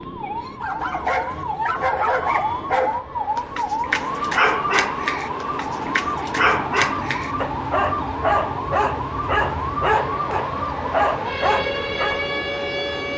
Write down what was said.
(no speech)